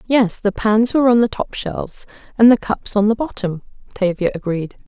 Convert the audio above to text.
Yes, the pans were on the top shelves and the cups on the bottom, Tevye agreed.